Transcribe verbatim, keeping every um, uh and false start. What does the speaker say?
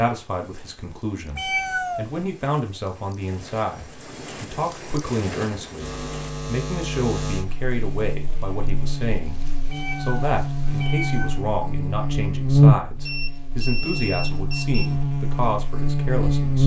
satisfied with his conclusion, and when he found himself on the inside, he talked quickly and earnestly, making a show of being carried away by what he was saying, so that, in case he was wrong in not changing sides, his enthusiasm would seem the cause for his carelessness.